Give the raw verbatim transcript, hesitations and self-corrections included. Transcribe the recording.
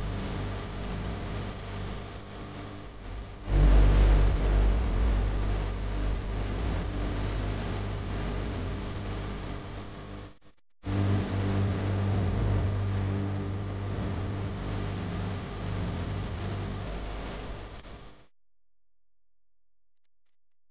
(no speech)